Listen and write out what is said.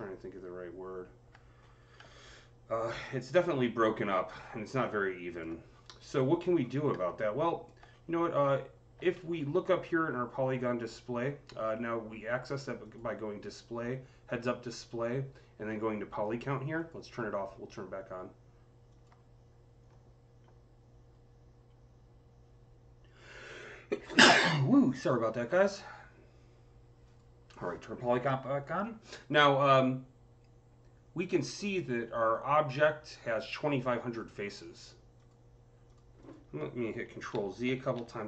trying to think of the right word. It's definitely broken up, and it's not very even. So what can we do about that? Well, you know what? If we look up here in our polygon display, now we access that by going display, heads up display, and then going to poly count here. Let's turn it off. We'll turn it back on. Woo, sorry about that, guys. All right, turn polygon back on. Now, we can see that our object has 2,500 faces. Let me hit Control Z a couple times.